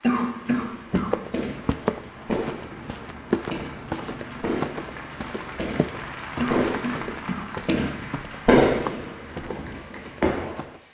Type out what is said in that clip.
(no speech)